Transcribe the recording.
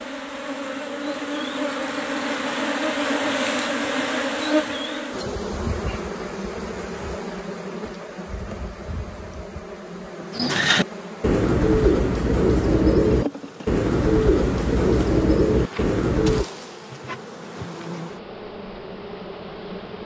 (no speech)